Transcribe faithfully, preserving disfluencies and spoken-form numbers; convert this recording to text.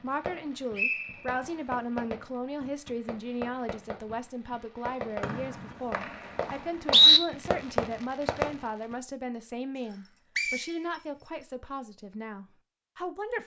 Margaret and Julie, browsing about among the colonial histories and genealogies of the Weston Public Library years before, had come to a jubilant certainty that Mother's grandfather must have been the same man, but she did not feel quite so positive now. "How wonderful!"